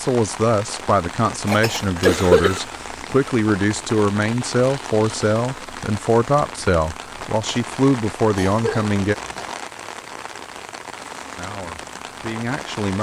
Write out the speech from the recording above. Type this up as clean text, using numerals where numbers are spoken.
The vessel was thus, by the consummation of these orders, quickly reduced to her mainsail, foresail, and foretopsail, while she flew before the oncoming gale, being actually